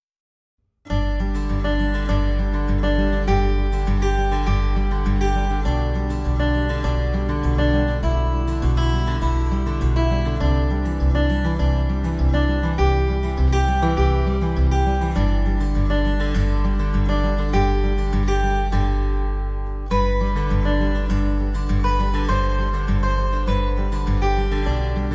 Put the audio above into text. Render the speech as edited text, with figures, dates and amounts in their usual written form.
(no speech)